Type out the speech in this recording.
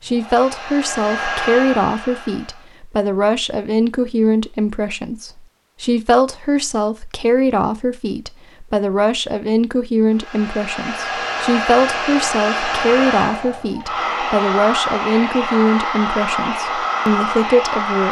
She felt herself carried off her feet by the rush of incoherent impressions. She felt herself carried off her feet by the rush of incoherent impressions. She felt herself carried off her feet by the rush of incoherent impressions in the thicket of words.